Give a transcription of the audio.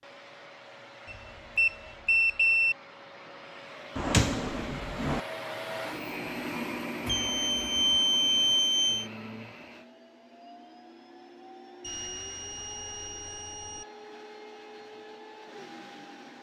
(no speech)